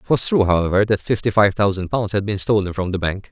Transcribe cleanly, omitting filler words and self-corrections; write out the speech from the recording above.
It was true, however, that £55,000 had been stolen from the bank.